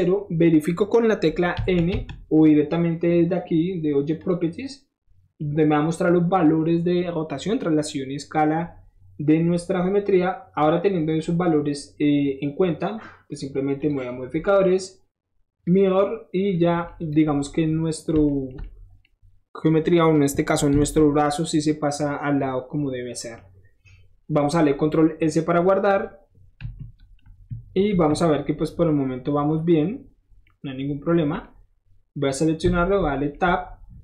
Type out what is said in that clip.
verifico con la tecla N o directamente desde aquí de Object Properties, donde me va a mostrar los valores de rotación, traslación y escala de nuestra geometría. Ahora, teniendo esos valores en cuenta, pues simplemente me voy a modificadores, mirror, y ya digamos que nuestro geometría, o en este caso nuestro brazo, sí se pasa al lado como debe ser. Vamos a darle control S para guardar y vamos a ver que pues por el momento vamos bien, no hay ningún problema. Voy a seleccionarlo, voy a darle Tab